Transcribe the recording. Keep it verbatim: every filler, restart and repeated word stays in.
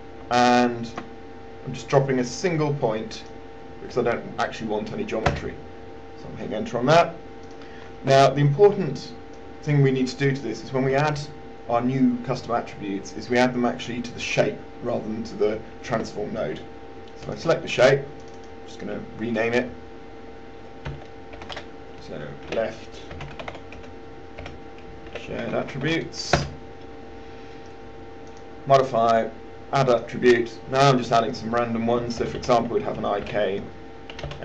and I'm just dropping a single point because I don't actually want any geometry. So I'm hitting enter on that. Now the important thing we need to do to this is when we add our new custom attributes is we add them actually to the shape rather than to the transform node. So I select the shape, I'm just going to rename it. So left shared attributes, modify, add attribute. Now I'm just adding some random ones. So for example we'd have an I K